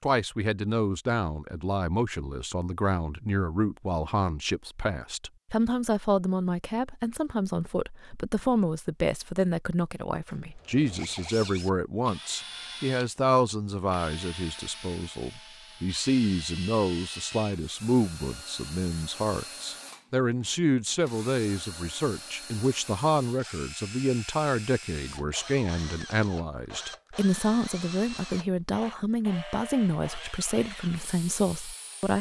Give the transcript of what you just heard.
Twice we had to nose down and lie motionless on the ground near a route while Han ships passed. Sometimes I followed them on my cab and sometimes on foot, but the former was the best, for then they could not get away from me. Jesus is everywhere at once. He has thousands of eyes at his disposal. He sees and knows the slightest movements of men's hearts. There ensued several days of research in which the Han records of the entire decade were scanned and analyzed. In the silence of the room, I could hear a dull humming and buzzing noise which proceeded from the same source.